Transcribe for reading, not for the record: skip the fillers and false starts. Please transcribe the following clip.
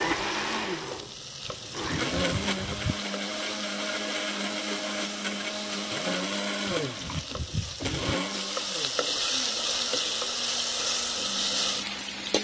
(no speech)